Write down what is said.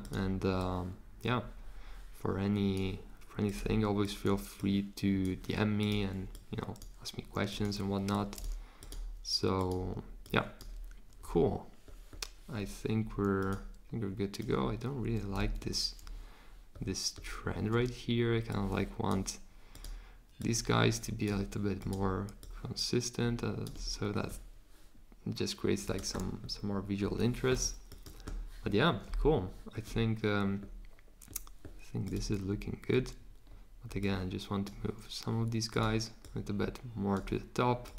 And yeah, for anything, always feel free to DM me and, you know, ask me questions and whatnot. So yeah, cool. I think we're good to go. I don't really like this trend right here. I kind of like want these guys to be a little bit more consistent, so that it just creates like some more visual interest. But yeah, cool. I think this is looking good. But again, I just want to move some of these guys a little bit more to the top.